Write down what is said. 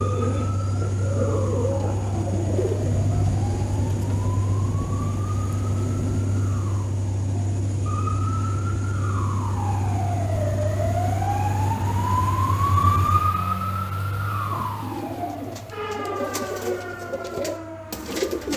(no speech)